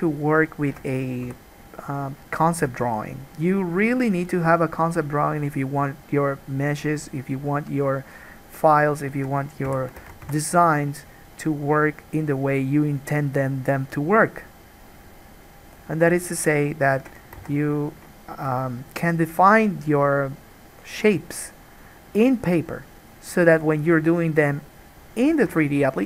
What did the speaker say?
to work with a concept drawing. You really need to have a concept drawing if you want your meshes, if you want your files, if you want your designs to work in the way you intend them to work. And that is to say that you can define your shapes in paper so that when you're doing them in the 3D application